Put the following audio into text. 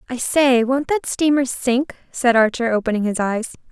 "I say, won't that steamer sink?" said Archer, opening his eyes.